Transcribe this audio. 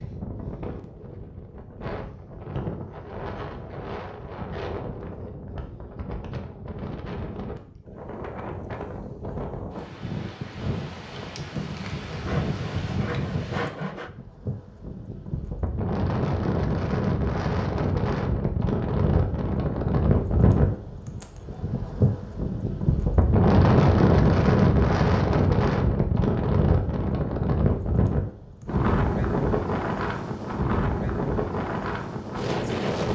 (no speech)